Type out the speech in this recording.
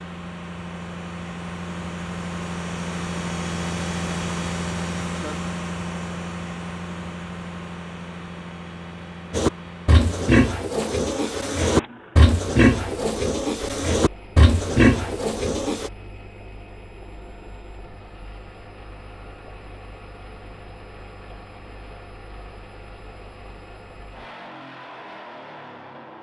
(no speech)